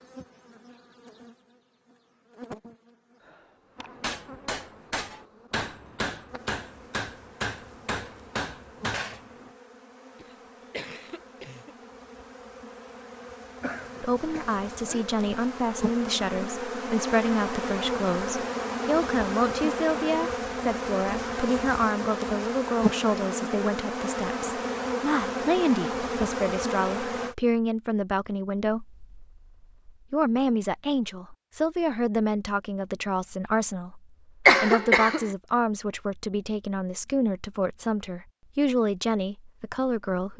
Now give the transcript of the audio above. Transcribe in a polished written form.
Open your eyes to see Jenny unfastening the shutters and spreading out the first clothes. "You'll come, won't you, Sylvia?" said Flora, putting her arm over the little girl's shoulders as they went up the steps. "My landy!" whispered Estralla, peering in from the balcony window. "Your mammy's a angel." Sylvia heard the men talking of the Charleston arsenal, and of the boxes of arms which were to be taken on the schooner to Fort Sumter. Usually Jenny, the colored girl